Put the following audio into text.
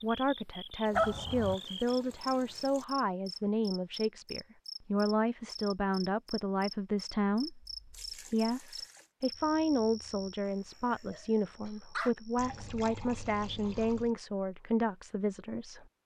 What architect has the skill to build a tower so high as the name of Shakespeare? Your life is still bound up with the life of this town? He asked. A fine old soldier in spotless uniform, with waxed white mustache and dangling sword, conducts the visitors.